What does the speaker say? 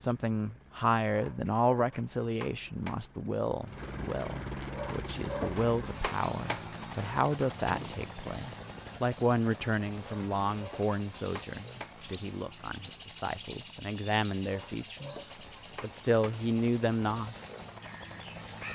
Something higher than all reconciliation must the will which is the will to power. But how doth that take place? Like one returning from long foreign sojourn, did he look on his disciples, and examine their features, but still he knew them not.